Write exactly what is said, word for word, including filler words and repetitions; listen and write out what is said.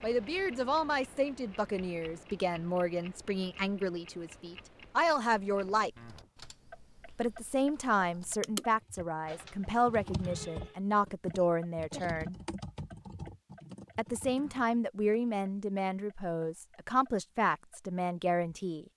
By the beards of all my sainted buccaneers, began Morgan, springing angrily to his feet. I'll have your life. But at the same time, certain facts arise, compel recognition, and knock at the door in their turn. At the same time that weary men demand repose, accomplished facts demand guarantee.